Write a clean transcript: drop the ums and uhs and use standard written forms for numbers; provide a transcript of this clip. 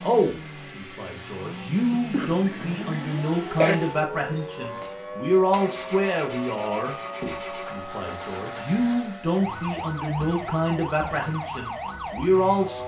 Oh, replied George, you don't be under no kind of apprehension. We're all square, we are, replied George. You don't be under no kind of apprehension. We're all square.